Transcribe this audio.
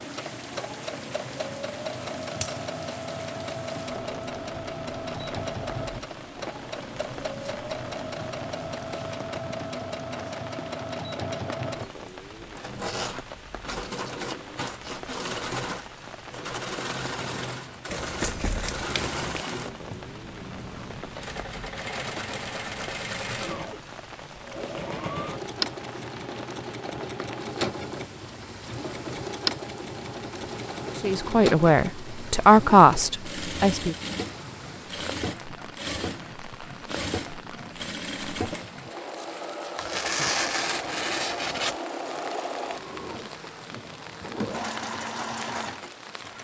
She is quite aware. To our cost, I speak.